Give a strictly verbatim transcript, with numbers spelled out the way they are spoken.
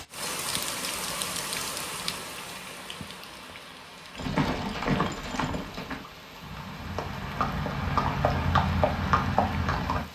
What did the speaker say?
(no speech)